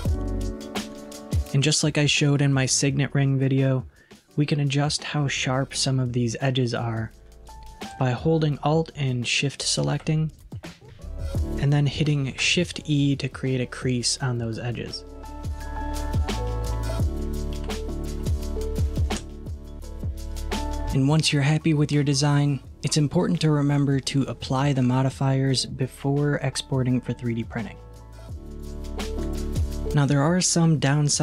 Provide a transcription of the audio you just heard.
And just like I showed in my signet ring video, we can adjust how sharp some of these edges are by holding Alt and Shift selecting, and then hitting Shift E to create a crease on those edges. And once you're happy with your design, it's important to remember to apply the modifiers before exporting for 3D printing. Now there are some downsides